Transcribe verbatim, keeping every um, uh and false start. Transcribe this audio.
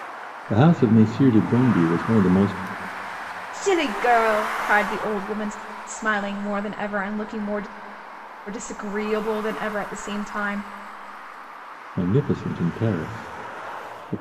The house of Monsieur de Bromby was one of the most... Silly girl, cried the old woman, smiling more than ever and looking more disagreeable than ever at the same time. Magnificent in Paris.